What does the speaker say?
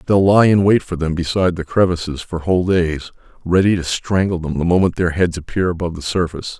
They'll lie in wait for them beside the crevices for whole days, ready to strangle them the moment their heads appear above the surface.